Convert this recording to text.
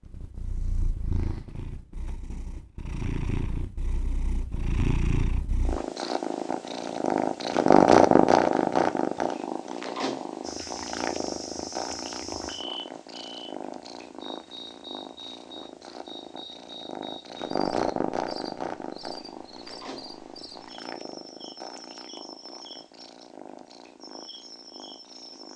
(no speech)